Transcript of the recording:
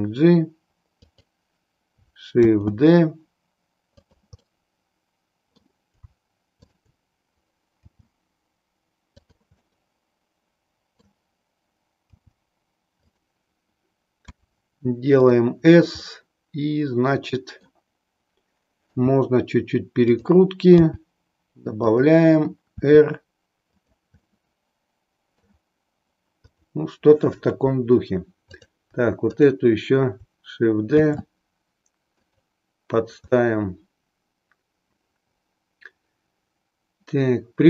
G, Shift D, делаем S, и значит можно чуть-чуть перекрутки, добавляем R, ну что-то в таком духе. Так, вот эту еще Shift D подставим. Так,